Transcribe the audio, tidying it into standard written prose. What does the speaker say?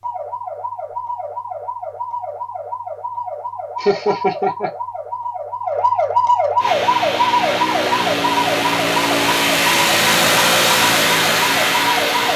(no speech)